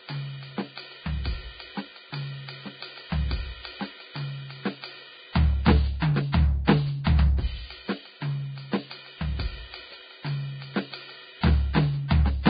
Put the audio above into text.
(no speech)